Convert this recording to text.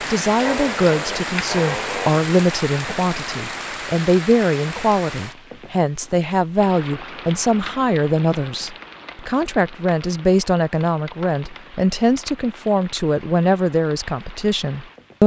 Desirable goods to consume are limited in quantity, and they vary in quality. Hence, they have value, and some higher than others. Contract rent is based on economic rent and tends to conform to it whenever there is competition.